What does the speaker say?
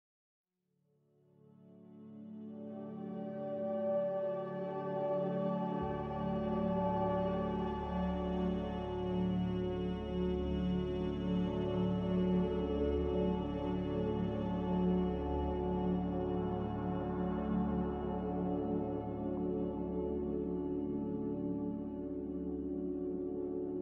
(no speech)